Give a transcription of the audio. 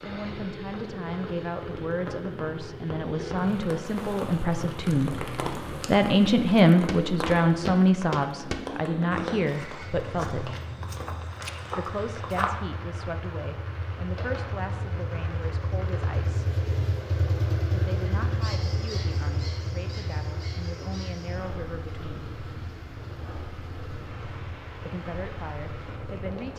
Someone from time to time gave out the words of a verse, and then it was sung to a simple, impressive tune. That ancient hymn, which has drowned so many sobs, I did not hear, but felt it. The close, dense heat was swept away, and the first blasts of the rain were as cold as ice. But they did not hide the view of the army, arrayed for battle, and with only a narrow river between. The Confederate fire had been